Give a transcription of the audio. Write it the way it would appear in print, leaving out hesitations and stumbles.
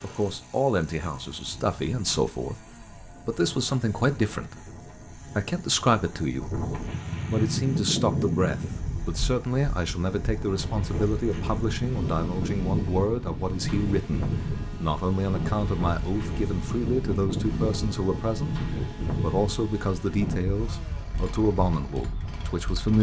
Of course, all empty houses are stuffy and so forth, but this was something quite different. I can't describe it to you, but it seemed to stop the breath. But certainly I shall never take the responsibility of publishing or divulging one word of what is here written, not only on account of my oath given freely to those 2 persons who were present, but also because the details are too abominable, which was familiar.